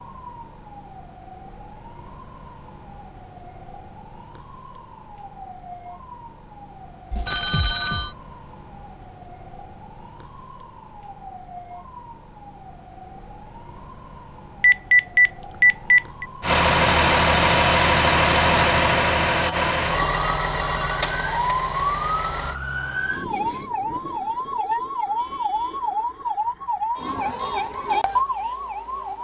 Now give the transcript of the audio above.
(no speech)